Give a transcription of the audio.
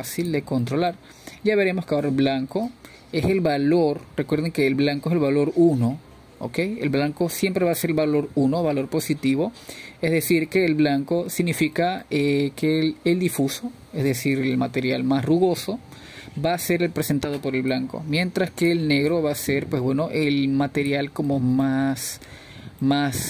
fácil de controlar. Ya veremos que ahora el blanco es el valor, recuerden que el blanco es el valor 1, ¿ok? El blanco siempre va a ser el valor 1, valor positivo, es decir que el blanco significa que el difuso, es decir el material más rugoso, va a ser el presentado por el blanco, mientras que el negro va a ser, pues bueno, el material como más